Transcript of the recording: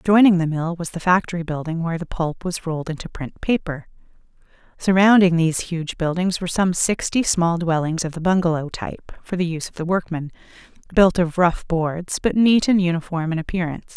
Joining the mill was the factory building where the pulp was rolled into print paper. Surrounding these huge buildings were some 60 small dwellings of the bungalow type for the use of the workmen, built of rough boards but neat and uniform in appearance.